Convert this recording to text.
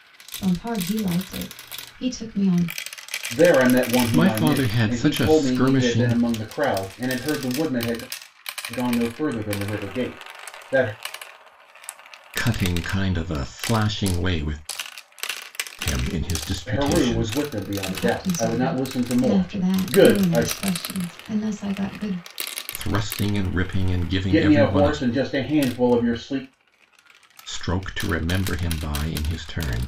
On part, he liked it. He took me on. There I met one whom my father had such a skirmishing. Been among the crowd, and had heard the woodman had gone no further than the river gate. That cutting kind of a flashing way with him in his disputation. Haru was with them beyond doubt. I would not listen to more. After that, good. Unless I got good. Thrusting and ripping and giving everyone a horse and just a handful of your sleep. Stroke to remember him by in his turn.